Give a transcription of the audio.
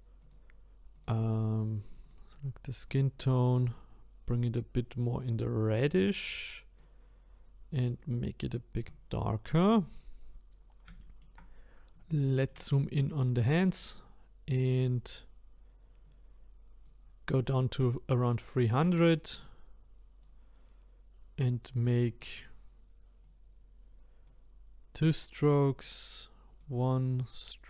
Select the skin tone, bring it a bit more in the reddish and make it a bit darker. Let's zoom in on the hands and go down to around 300 and make 2 strokes, 1